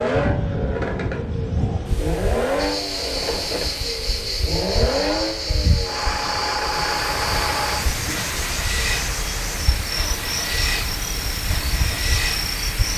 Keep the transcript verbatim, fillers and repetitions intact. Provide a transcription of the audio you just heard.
(no speech)